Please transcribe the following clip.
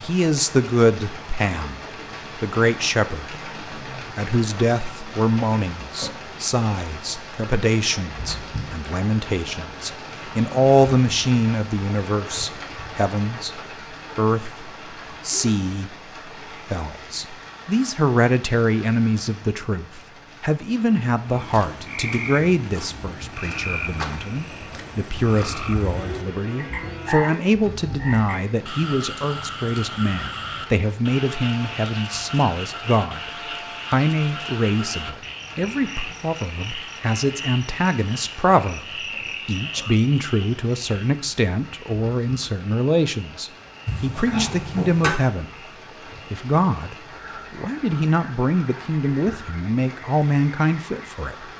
He is the good Pan, the great shepherd, at whose death were moanings, sighs, trepidations, and lamentations in all the machine of the universe, heavens, earth, sea, hells. These hereditary enemies of the truth have even had the heart to degrade this first preacher of the mountain, the purest hero of liberty, for unable to deny that he was earth's greatest man, they have made of him heaven's smallest god. Haine reiseable. Every proverb has its antagonist proverb, each being true to a certain extent or in certain relations. He preached the kingdom of heaven. If God, why did he not bring the kingdom with him and make all mankind fit for it?